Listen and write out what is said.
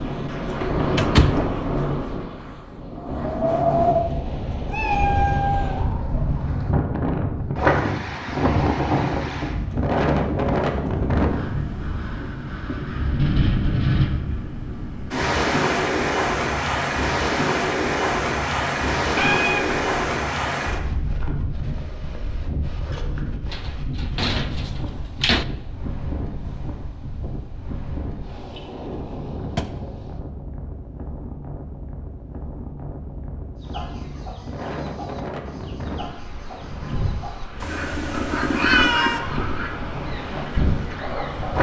(no speech)